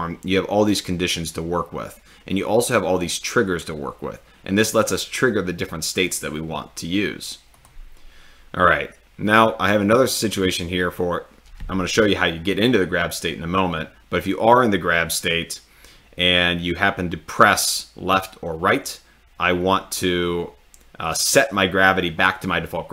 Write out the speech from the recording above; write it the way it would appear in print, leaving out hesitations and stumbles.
you have all these conditions to work with. And you also have all these triggers to work with. And this lets us trigger the different states that we want to use. All right, now I have another situation here I'm going to show you how you get into the grab state in a moment. But if you are in the grab state and you happen to press left or right, I want to set my gravity back to my default